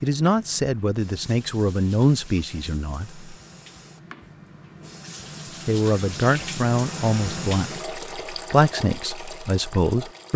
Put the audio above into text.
It is not said whether the snakes were of a known species or not. They were of a dark brown, almost black. Black snakes, I suppose.